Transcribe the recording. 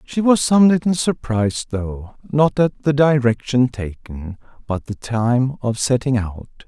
She was some little surprised, though, not at the direction taken, but the time of setting out.